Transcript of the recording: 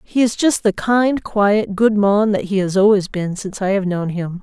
He is just the kind, quiet, good mon that he has always been since I have known him.